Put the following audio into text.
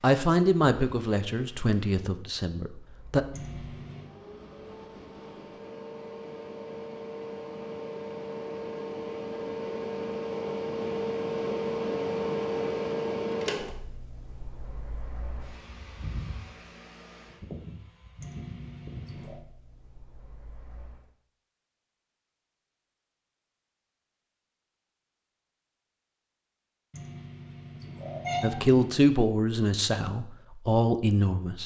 I find in my book of letters, 20th of December, that I've killed 2 boars and a sow, all enormous.